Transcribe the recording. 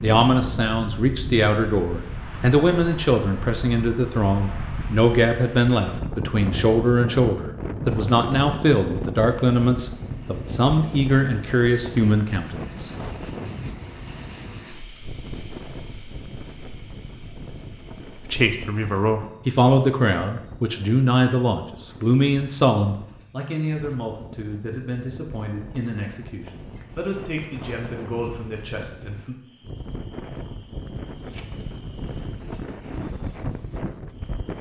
The ominous sounds reached the outer door, and the women and children pressing into the throng, no gap had been left between shoulder and shoulder that was not now filled with the dark lineaments of some eager and curious human countenance. Chased the river road. He followed the crowd, which drew nigh the lodges, gloomy and sullen, like any other multitude that had been disappointed in an execution. Let us take the gems and gold from their chests and flee.